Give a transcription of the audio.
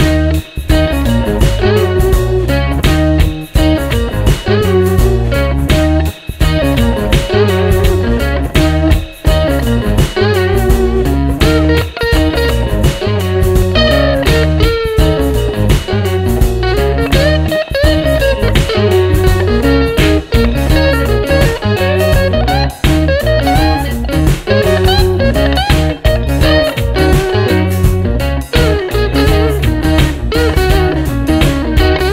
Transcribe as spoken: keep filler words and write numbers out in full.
(no speech)